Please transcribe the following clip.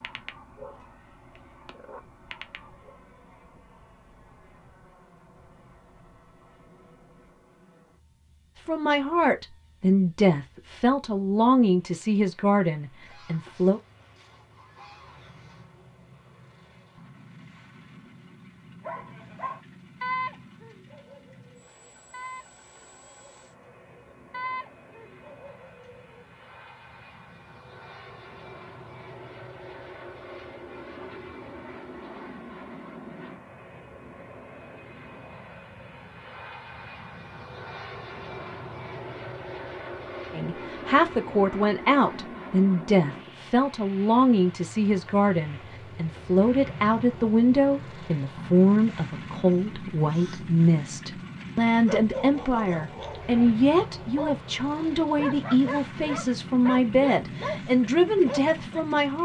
From my heart. Then Death felt a longing to see his garden and float. Half the quart went out. Then Death felt a longing to see his garden and floated out at the window in the form of a cold white mist. Land and empire, and yet you have charmed away the evil faces from my bed and driven Death from my heart.